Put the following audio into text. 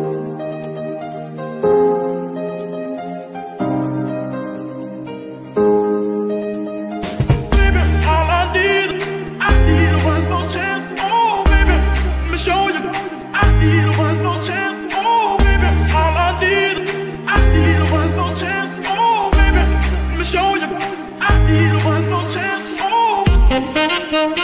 (no speech)